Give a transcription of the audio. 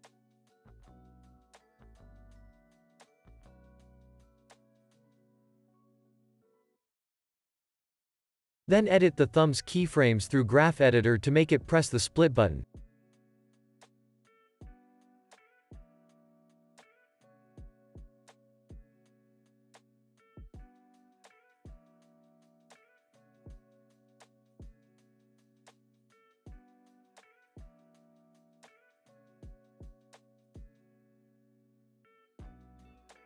Then edit the thumbs keyframes through Graph Editor. To make it, press the split button.